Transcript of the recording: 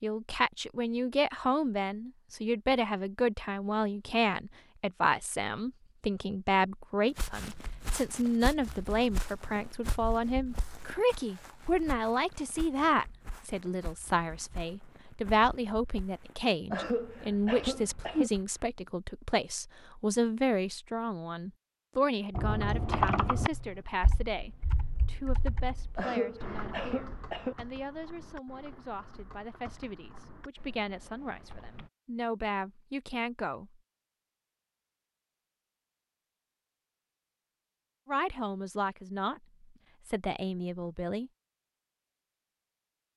You'll catch it when you get home, Ben, so you'd better have a good time while you can," advised Sam, thinking Bab great fun, since none of the blame for pranks would fall on him. "Cricky, wouldn't I like to see that?" said little Cyrus Fay, devoutly hoping that the cage, in which this pleasing spectacle took place, was a very strong one. Thorny had gone out of town with his sister to pass the day. 2 of the best players did not appear, and the others were somewhat exhausted by the festivities, which began at sunrise for them. "No, Bab, you can't go." "Ride home as like as not," said the amiable Billy.